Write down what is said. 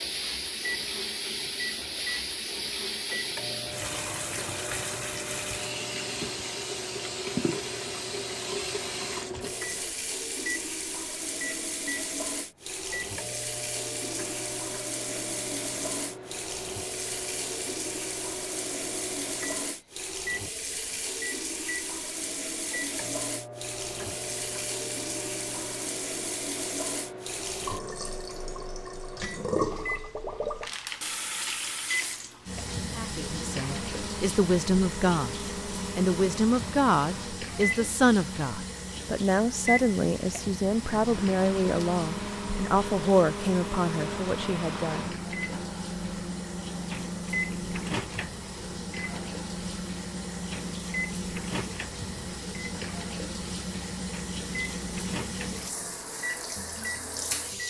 Is the wisdom of God, and the wisdom of God is the Son of God. But now suddenly, as Suzanne prattled merrily along, an awful horror came upon her for what she had done.